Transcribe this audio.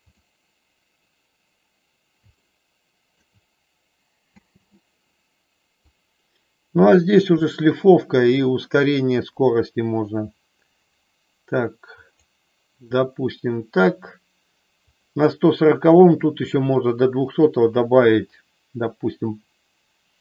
Ну а здесь уже шлифовка и ускорение скорости можно. Так, допустим так. На 140-м тут еще можно до 200-го добавить, допустим,